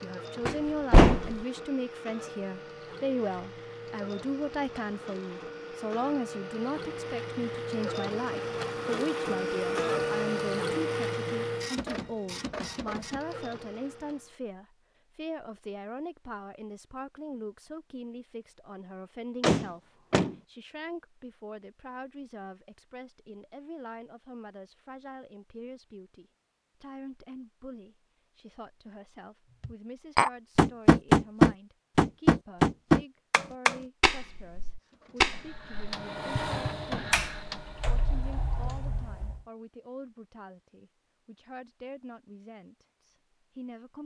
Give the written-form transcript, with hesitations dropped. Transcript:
You have chosen your line and wish to make friends here. Very well. I will do what I can for you, so long as you do not expect me to change my life, for which, my dear, I am grown too crotchety and too old. Marcella felt an instant's fear of the ironic power in the sparkling look so keenly fixed on her offending self. She shrank before the proud reserve expressed in every line of her mother's fragile, imperious beauty. Tyrant and bully, she thought to herself, with Mrs. Guard's story in her mind. Keeper, big, burly, prosperous, would speak to him with watching him all the time, or with the old brutality, which Herd dared not resent. He never